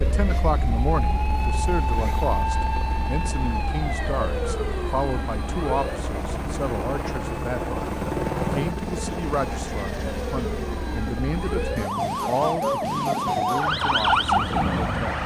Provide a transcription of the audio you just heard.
At 10 o'clock in the morning, the Sieur de Lacoste, ensign in the King's Guards, followed by 2 officers and several archers of that body, came to the city registrar of London and demanded of him all the keys of the rooms and offices in the hotel.